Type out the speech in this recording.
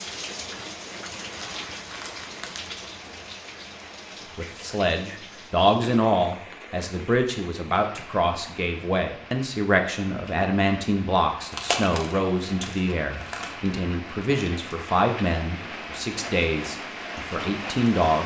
with sledge, dogs and all, as the bridge he was about to cross gave way. An immense erection of adamantine blocks of snow rose into the air, containing provisions for 5 men, for 6 days, and for 18 dogs